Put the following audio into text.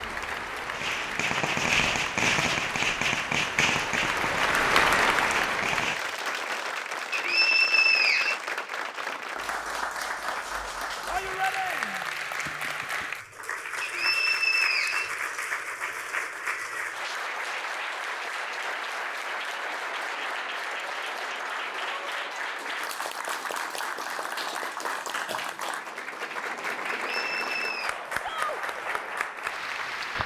(no speech)